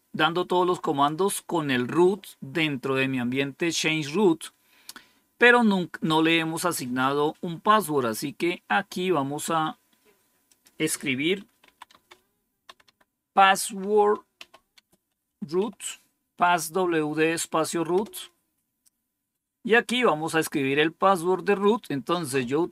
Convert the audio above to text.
dando todos los comandos con el root dentro de mi ambiente change root, pero no le hemos asignado un password, así que aquí vamos a escribir password root, passwd espacio root, y aquí vamos a escribir el password de root. Entonces yo